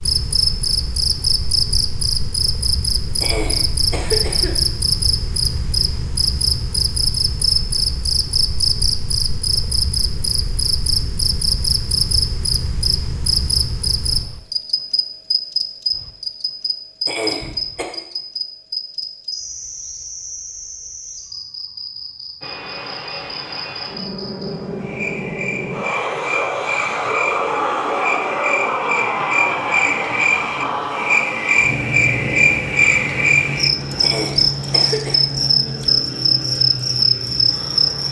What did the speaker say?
(no speech)